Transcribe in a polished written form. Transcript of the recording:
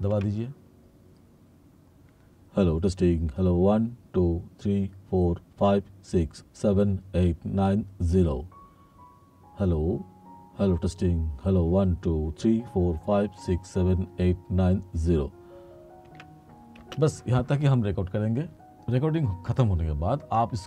दबा दीजिए। Hello testing, hello 1 2 3 4 5 6 7 8 9 0। Hello hello testing, hello 1 2 3 4 5 6 7 8 9 0। बस यहाँ तक ही हम रिकॉर्ड करेंगे। रिकॉर्डिंग ख़त्म होने के बाद आप इस